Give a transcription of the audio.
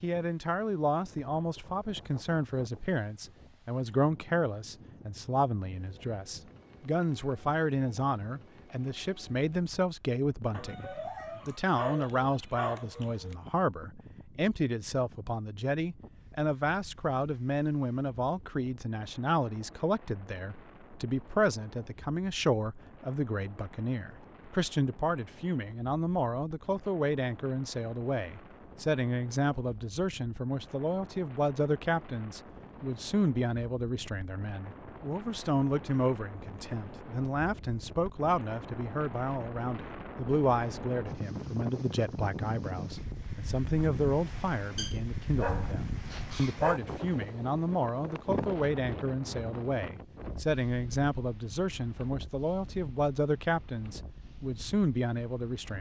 He had entirely lost the almost foppish concern for his appearance, and was grown careless and slovenly in his dress. Guns were fired in his honour, and the ships made themselves gay with bunting. The town, aroused by all this noise in the harbour, emptied itself upon the jetty, and a vast crowd of men and women of all creeds and nationalities collected there to be present at the coming ashore of the great buccaneer. Christian departed fuming, and on the morrow the Clotho weighed anchor and sailed away, setting an example of desertion from which the loyalty of Blood's other captains would soon be unable to restrain their men. Wolverstone looked him over in contempt, then laughed and spoke loud enough to be heard by all around him. The blue eyes glared at him from under the jet-black eyebrows, and something of their old fire began to kindle in them. He departed fuming, and on the morrow the Clotho weighed anchor and sailed away, setting an example of desertion from which the loyalty of Blood's other captains would soon be unable to restrain